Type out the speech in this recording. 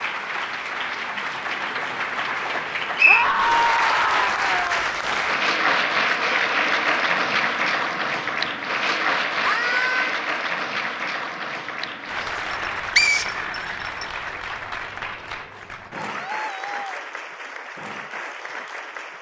(no speech)